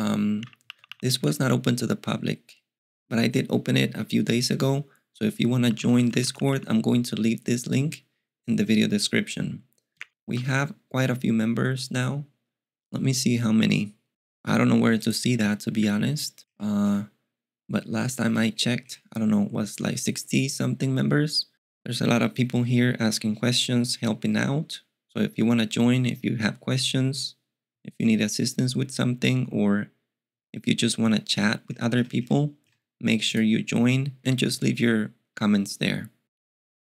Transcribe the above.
This was not open to the public, but I did open it a few days ago. So if you want to join Discord, I'm going to leave this link in the video description. We have quite a few members now. Let me see how many. I don't know where to see that, to be honest. But last time I checked, I don't know, it was like 60 something members. There's a lot of people here asking questions, helping out. So if you want to join, if you have questions, if you need assistance with something, or if you just want to chat with other people, make sure you join and just leave your comments there.